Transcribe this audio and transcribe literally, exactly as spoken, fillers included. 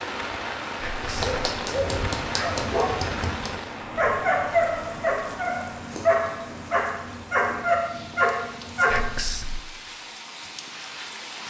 Thanks.